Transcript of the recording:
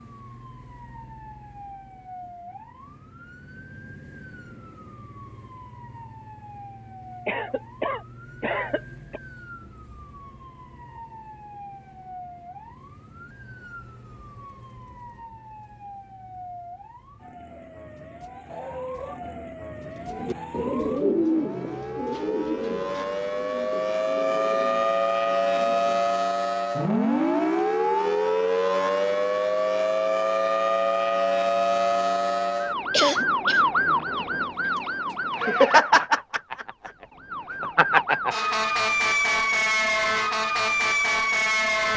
(no speech)